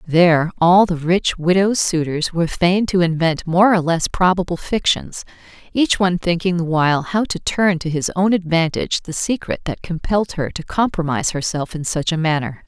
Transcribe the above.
There, all the rich widow's suitors were fain to invent more or less probable fictions, each one thinking the while how to turn to his own advantage the secret that compelled her to compromise herself in such a manner.